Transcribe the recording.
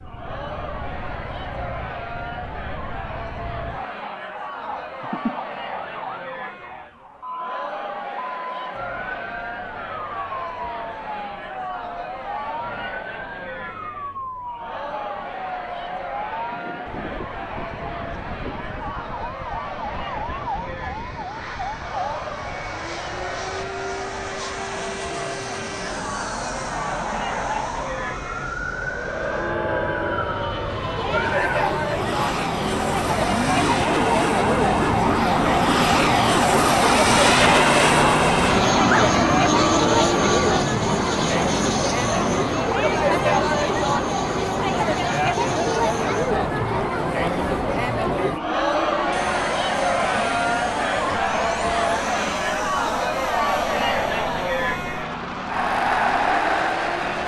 (no speech)